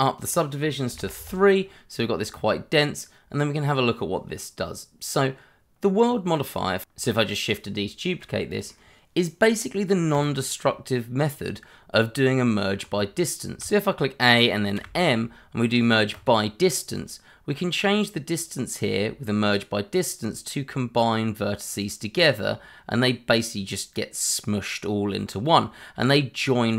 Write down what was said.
up the subdivisions to 3, so we've got this quite dense, and then we can have a look at what this does. So the world modifier, so if I just shift to D to duplicate this, is basically the non-destructive method of doing a merge by distance. So if I click A and then M, and we do merge by distance, we can change the distance here with a merge by distance to combine vertices together, and they basically just get smushed all into one, and they join